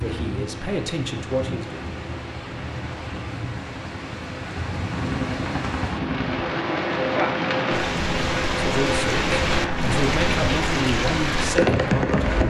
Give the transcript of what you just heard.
He is. Pay attention to what he's doing. So we'll make up not only 1 second